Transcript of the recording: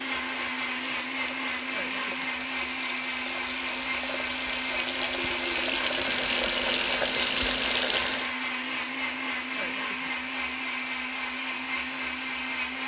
(no speech)